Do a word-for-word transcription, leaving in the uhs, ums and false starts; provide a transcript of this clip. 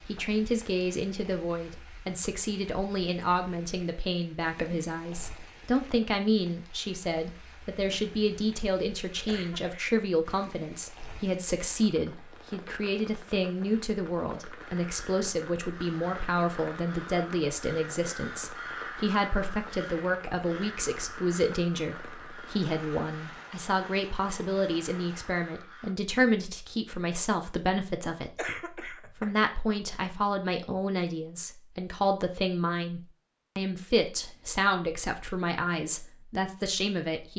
He trained his gaze into the void, and succeeded only in augmenting the pain back of his eyes. "Don't think I mean," she said, "that there should be a detailed interchange of trivial confidence." He had succeeded. He had created a thing new to the world, an explosive which would be more powerful than the deadliest in existence. He had perfected the work of a week's exquisite danger. He had won. I saw great possibilities in the experiment, and determined to keep for myself the benefits of it. From that point I followed my own ideas, and called the thing mine. I am fit, sound except for my eyes. That's the shame of it," he